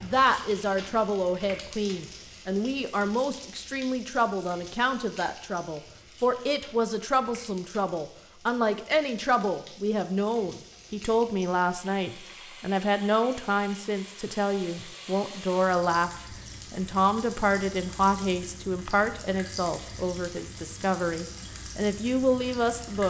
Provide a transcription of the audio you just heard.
That is our trouble, O head queen, and we are most extremely troubled on account of that trouble, for it was a troublesome trouble, unlike any trouble we have known." "He told me last night, and I've had no time since to tell you," won't Dora laugh, and Tom departed in hot haste to impart and exult over his discovery. And if you will leave us the book